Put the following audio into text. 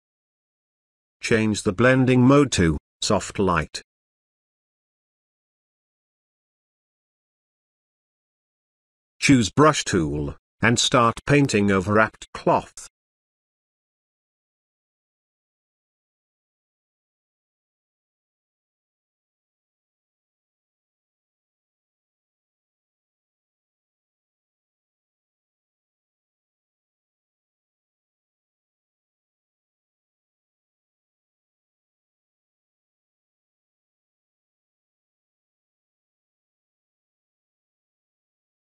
Change the blending mode to soft light. Choose brush tool, and start painting over wrapped cloth.